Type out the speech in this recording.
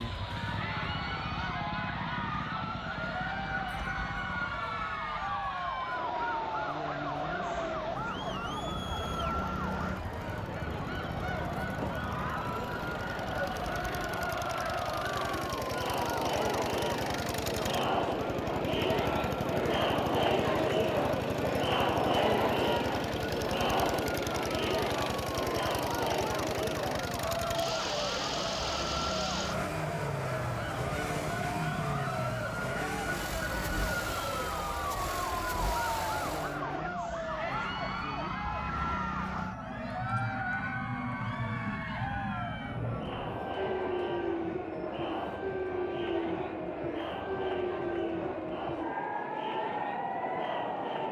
(no speech)